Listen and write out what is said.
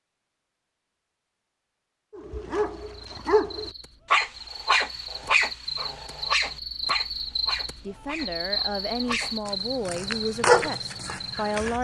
Defender of any small boy who was oppressed by a large